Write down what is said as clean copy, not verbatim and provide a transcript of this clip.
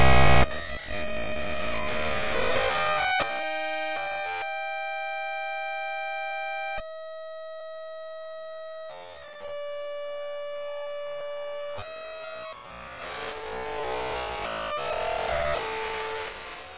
(no speech)